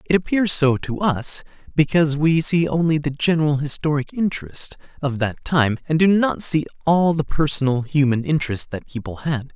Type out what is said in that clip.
It appears so to us because we see only the general historic interest of that time and do not see all the personal human interest that people had.